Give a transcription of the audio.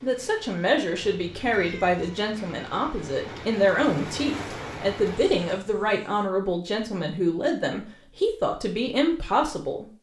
that such a measure should be carried by the gentlemen opposite in their own teeth, at the bidding of the right honorable gentleman who led them, he thought to be impossible.